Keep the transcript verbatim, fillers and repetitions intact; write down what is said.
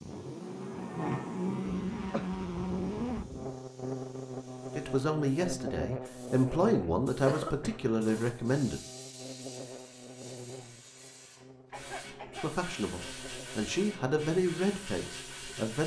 It was only yesterday, employing one that I was particularly recommended. Were fashionable, and she had a very red face, a very